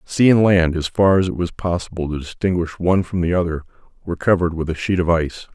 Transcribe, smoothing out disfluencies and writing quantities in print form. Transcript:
Sea and land, as far as it was possible to distinguish one from the other, were covered with a sheet of ice.